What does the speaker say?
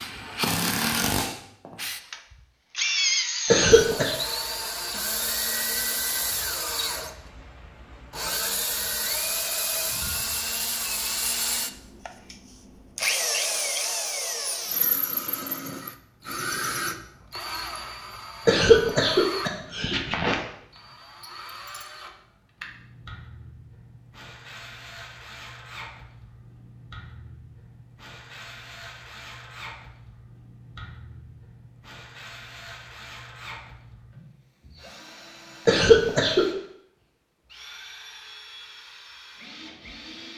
(no speech)